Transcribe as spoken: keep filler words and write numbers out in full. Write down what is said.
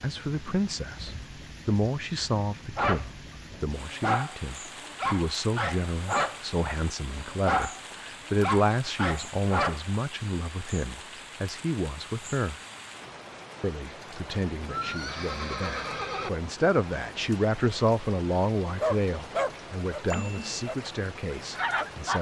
As for the princess, the more she saw of the king, the more she liked him. He was so generous, so handsome and clever, that at last she was almost as much in love with him as he was with her. Really pretending that she was going to bed. But instead of that, she wrapped herself in a long white veil and went down a secret staircase and said